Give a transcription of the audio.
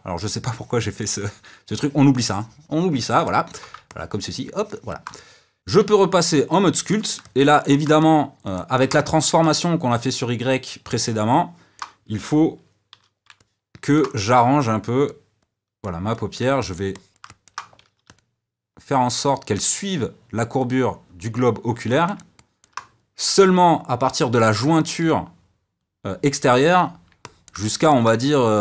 Alors je sais pas pourquoi j'ai fait ce truc, on oublie ça, hein. On oublie ça, voilà. Voilà, comme ceci, hop, voilà. Je peux repasser en mode sculpte, et là, évidemment, avec la transformation qu'on a fait sur Y précédemment, il faut que j'arrange un peu, voilà, ma paupière. Je vais faire en sorte qu'elle suive la courbure du globe oculaire. Seulement à partir de la jointure extérieure, jusqu'à, on va dire,